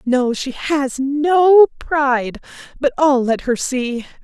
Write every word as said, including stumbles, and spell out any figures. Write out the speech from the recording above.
No, she has no pride, but I'll let her see.